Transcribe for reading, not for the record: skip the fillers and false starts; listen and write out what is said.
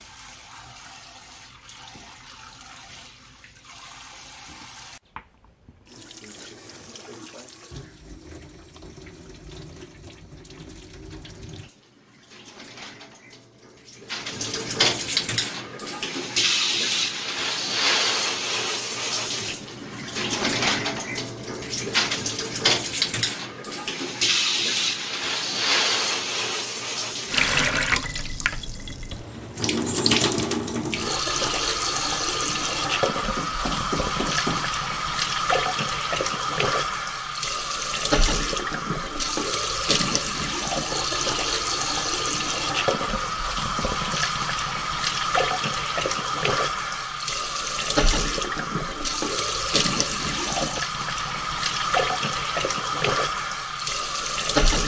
(no speech)